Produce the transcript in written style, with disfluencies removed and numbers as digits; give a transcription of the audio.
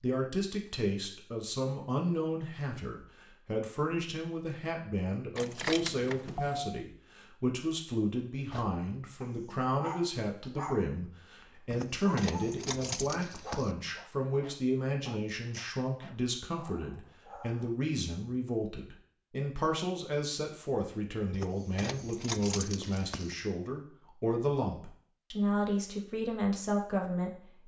The artistic taste of some unknown hatter had furnished him with a hatband of wholesale capacity, which was fluted behind from the crown of his hat to the brim, and terminated in a black bunch from which the imagination shrunk discomforted, and the reason revolted. "In parcels as set forth," returned the old man, looking over his master's shoulder, "or the lump." "Nationalities to freedom and self-government